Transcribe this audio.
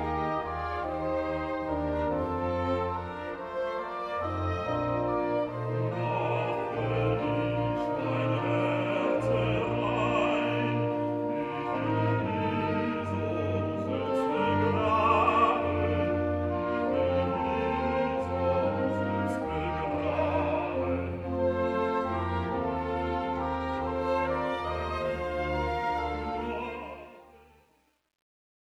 (no speech)